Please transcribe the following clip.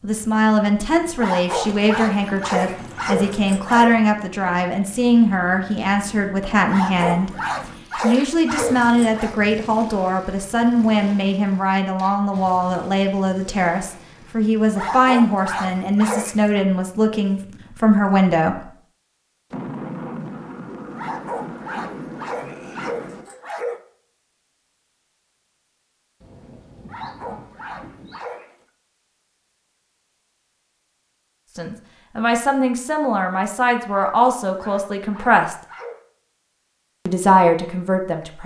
With a smile of intense relief, she waved her handkerchief as he came clattering up the drive, and seeing her, he answered with hat in hand. He usually dismounted at the great hall door, but a sudden whim made him ride along the wall that lay below the terrace, for he was a fine horseman, and Mrs. Snowdon was looking from her window. And by something similar, my sides were also closely compressed. I desired to convert them to